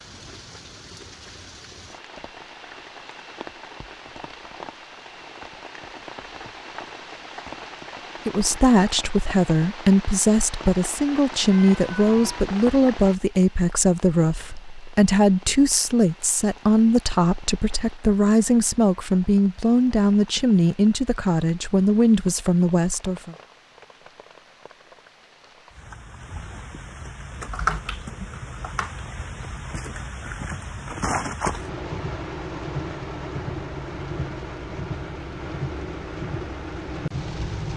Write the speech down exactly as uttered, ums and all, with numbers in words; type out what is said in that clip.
It was thatched with heather and possessed but a single chimney that rose but little above the apex of the roof, and had two slates set on the top to protect the rising smoke from being blown down the chimney into the cottage when the wind was from the west or from...